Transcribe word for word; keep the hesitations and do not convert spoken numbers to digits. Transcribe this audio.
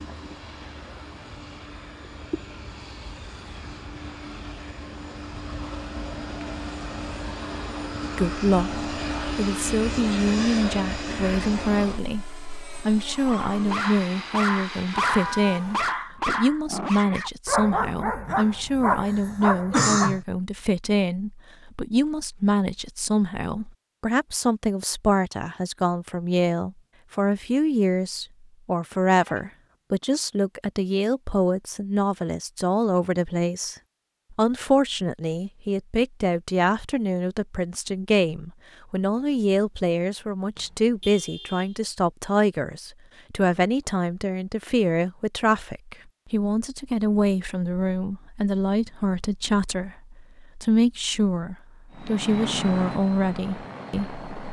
Good luck with the Soviet Union Jack waving proudly. I'm sure I don't know how you're going to fit in, but you must manage it somehow. I'm sure I don't know how you're going to fit in, but you must manage it somehow. Perhaps something of Sparta has gone from Yale, for a few years or forever. But just look at the Yale poets and novelists all over the place. Unfortunately, he had picked out the afternoon of the Princeton game, when all the Yale players were much too busy trying to stop tigers to have any time to interfere with traffic. He wanted to get away from the room and the light-hearted chatter, to make sure, though she was sure already.